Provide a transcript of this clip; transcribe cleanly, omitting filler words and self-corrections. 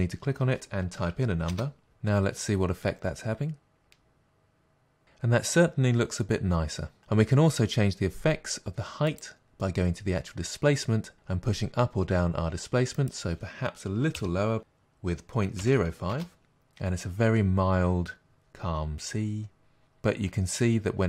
need to click on it and type in a number. Now let's see what effect that's having. And that certainly looks a bit nicer. And we can also change the effects of the height by going to the actual displacement and pushing up or down our displacement, so perhaps a little lower with 0.05, and it's a very mild, calm sea. But you can see that when